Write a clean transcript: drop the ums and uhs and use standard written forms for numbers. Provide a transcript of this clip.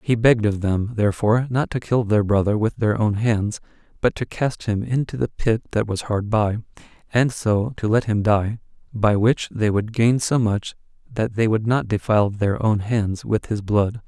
He begged of them, therefore, not to kill their brother with their own hands, but to cast him into the pit that was hard by, and so to let him die, by which they would gain so much that they would not defile their own hands with his blood.